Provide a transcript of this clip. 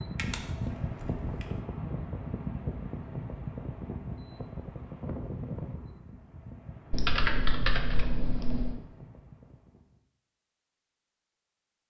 (no speech)